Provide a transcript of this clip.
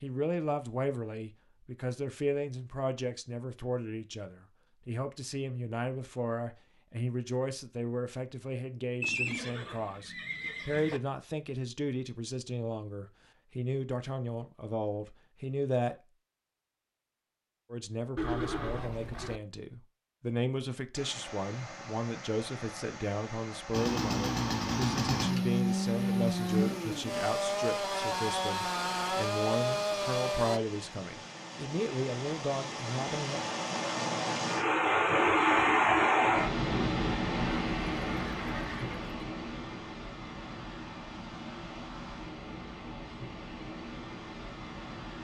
He really loved Waverley because their feelings and projects never thwarted each other. He hoped to see him united with Flora, and he rejoiced that they were effectively engaged in the same cause. Harry did not think it his duty to resist any longer. He knew D'Artagnan of old. He knew that words never promised more than they could stand to. The name was a fictitious one that Joseph had set down upon the spur of the moment, his intention being to send a messenger that should outstrip Sir Crispin and warn Colonel Pride of his coming. Immediately, a little dog